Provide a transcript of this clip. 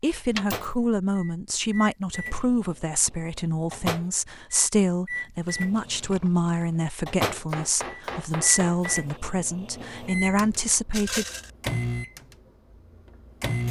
If in her cooler moments she might not approve of their spirit in all things, still there was much to admire in their forgetfulness of themselves and the present, in their anticipated